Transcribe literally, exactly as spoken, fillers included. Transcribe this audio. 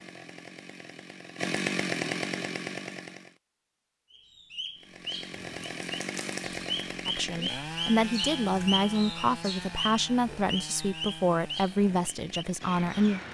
And that he did love Magdalen Crawford with a passion that threatened to sweep before it every vestige of his honor and